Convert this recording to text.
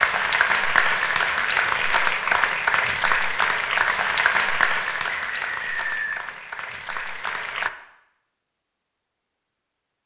(no speech)